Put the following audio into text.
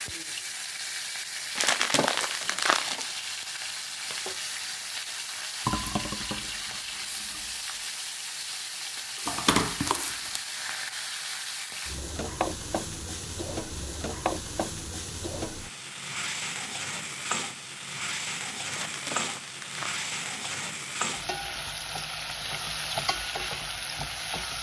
(no speech)